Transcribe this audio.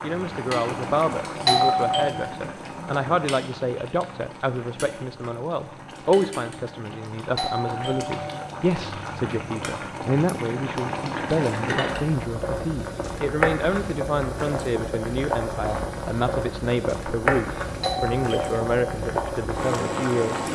You know, Mr. Goral was a barber, who was also a hairdresser, and I hardly like to say a doctor, out of respect for Mr. Manoel. Always finds customers in these upper Amazon villages. Yes, said Yaquita, and in that way we shall teach Belen without danger of fatigue. It remained only to define the frontier between the new empire and that of its neighbour, Peru, for an English or American British to become a few years.